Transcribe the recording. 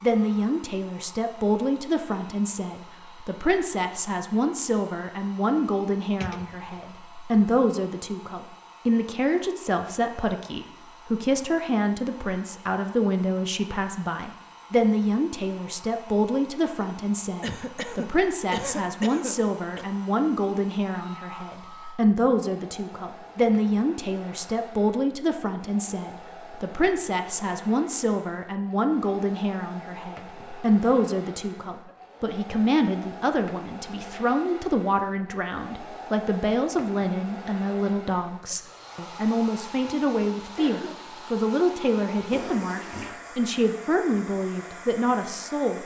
Then the young tailor stepped boldly to the front and said, "The princess has 1 silver and 1 golden hair on her head, and those are the 2 colors." In the carriage itself sat Puddocky, who kissed her hand to the prince out of the window as she passed by. Then the young tailor stepped boldly to the front and said, "The princess has 1 silver and 1 golden hair on her head, and those are the 2 colors." Then the young tailor stepped boldly to the front and said, "The princess has 1 silver and 1 golden hair on her head, and those are the 2 colors." But he commanded the other women to be thrown into the water and drowned, like the bales of linen and the little dogs, and almost fainted away with fear, for the little tailor had hit the mark, and she had firmly believed that not a soul